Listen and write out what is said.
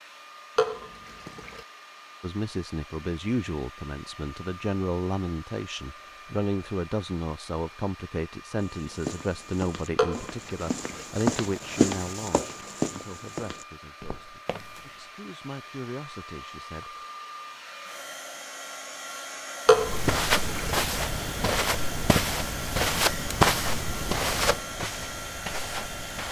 Was Mrs. Nickleby's usual commencement of a general lamentation, running through a dozen or so of complicated sentences addressed to nobody in particular, and into which she now launched until her breath was exhausted. "Excuse my curiosity," she said.